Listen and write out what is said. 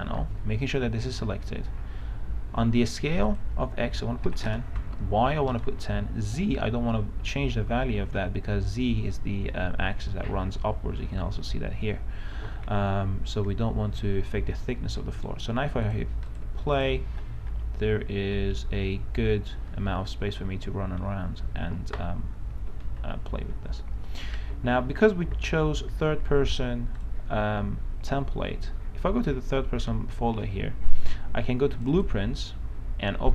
panel, making sure that this is selected. On the scale of X, I want to put 10. Y, I want to put 10. Z, I don't want to change the value of that because Z is the axis that runs upwards. You can also see that here. So we don't want to affect the thickness of the floor. So now if I hit play, there is a good amount of space for me to run around and play with this. Now, because we chose third person template, if I go to the third person folder here, I can go to blueprints and open